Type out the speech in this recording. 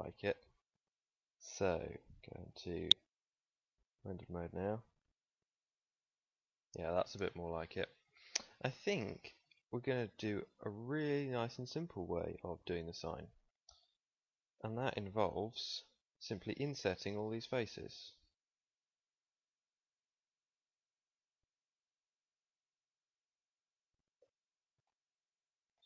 like it. So going to rendered mode now. Yeah, that's a bit more like it. I think we're going to do a really nice and simple way of doing the sign, and that involves simply insetting all these faces.